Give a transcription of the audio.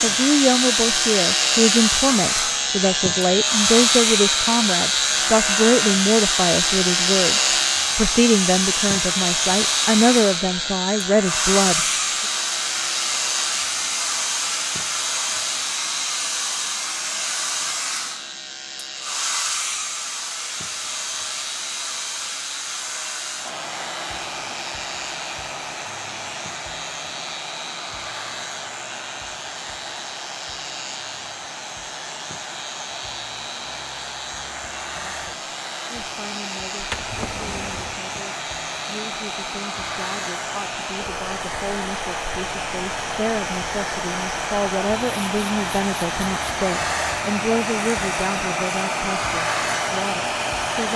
But Guillaume Bourchier, who is in torment with us of late, and goes there with his comrades, doth greatly mortify us with his words. Preceding them the current of my sight, another of them saw I, red as blood. There of necessity must fall whatever in vision of benefit cannot stay, and grows a river down to without pasture, water,